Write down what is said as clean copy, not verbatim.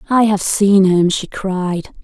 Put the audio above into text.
"I have seen him," she cried.